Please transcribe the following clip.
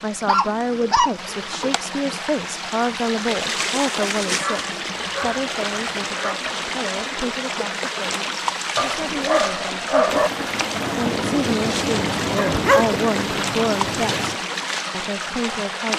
I saw briarwood pipes with Shakespeare's face carved on the bowl, all for 1 and 6. Feather fans with a box of color painted across the frame. I saw the others on paper. And seasonal streams were all warm with floral steps, like a painter